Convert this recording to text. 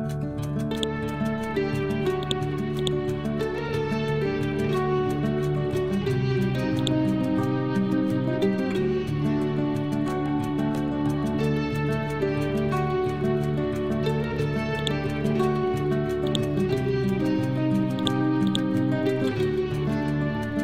(no speech)